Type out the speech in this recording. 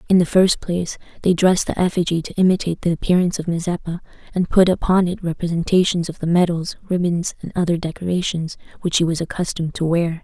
In the first place, they dressed the effigy to imitate the appearance of Mazeppa, and put upon it representations of the medals, ribbons, and other decorations which he was accustomed to wear.